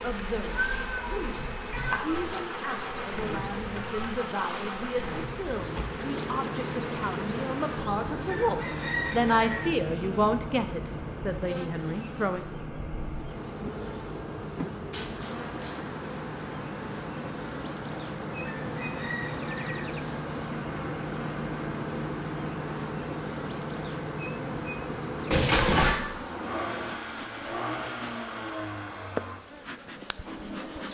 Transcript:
Observe. Even after the land has been devoured, we is still the object of calumny on the part of the wolf. Then I fear you won't get it, said Lady Henry, throwing...